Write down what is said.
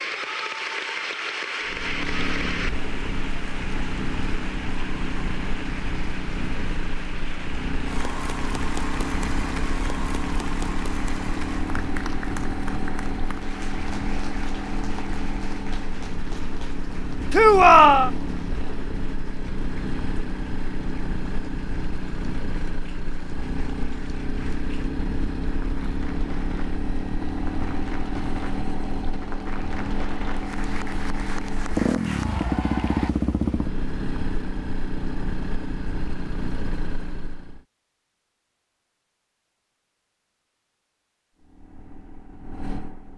(no speech)